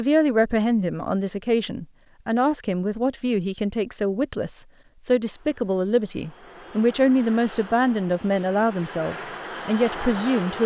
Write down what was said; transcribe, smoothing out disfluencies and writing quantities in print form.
severely reprehend him on this occasion, and ask him with what view he can take so witless, so despicable a liberty, in which only the most abandoned of men allow themselves, and yet presume to